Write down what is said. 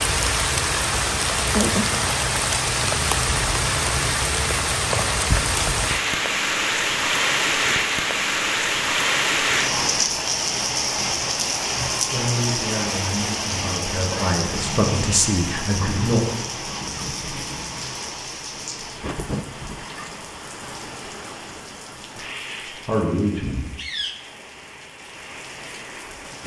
I struggle to see a good look. Hard to reach.